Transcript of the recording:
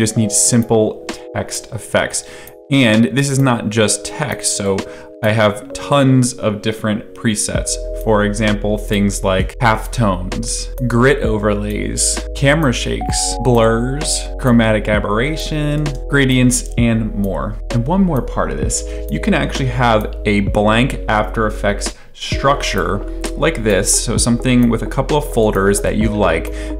just need simple text effects. And this is not just text, so I have tons of different presets. For example, things like halftones, grit overlays, camera shakes, blurs, chromatic aberration, gradients, and more. And one more part of this, you can actually have a blank After Effects structure like this, so something with a couple of folders that you like.